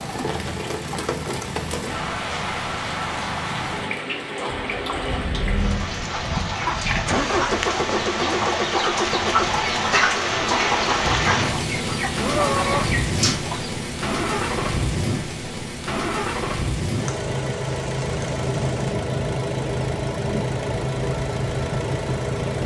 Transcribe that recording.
(no speech)